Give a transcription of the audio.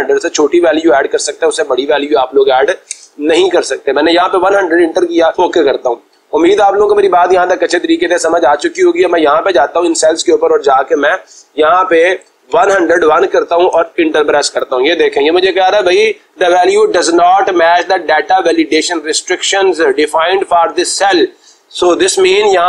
100 से छोटी value add कर सकते हैं, उससे बड़ी वैल्यू आप लोग ऐड नहीं कर सकते। मैंने यहाँ पे 100 इंटर किया, ओके करता हूँ। उम्मीद आप लोगों को मेरी बात यहाँ तक अच्छे तरीके से समझ आ चुकी होगी। मैं यहाँ पे जाता हूँ इन सेल्स के ऊपर और जाके मैं यहाँ पे 101 करता हूँ और इंटर प्रेस करता हूँ। ये देखें, ये मुझे कह रहा है भाई the value does not match the data validation restrictions defined for this cell, so this mean यहाँ